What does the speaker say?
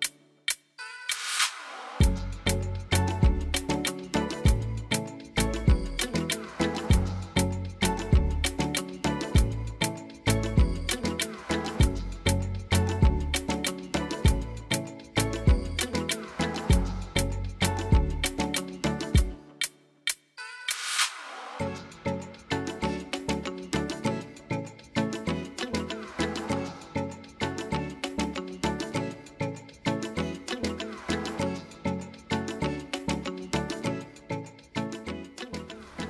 (no speech)